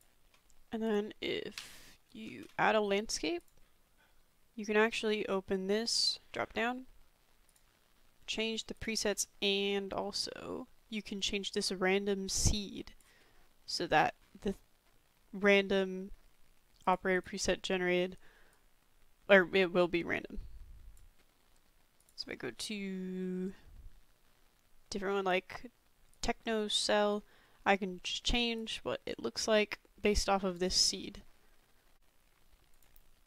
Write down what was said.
And then if you add a landscape, you can actually open this drop down, change the presets, and also you can change this random seed so that the random operator preset generated, or it will be random. So if I go to different one like Techno Cell, I can just change what it looks like based off of this seed.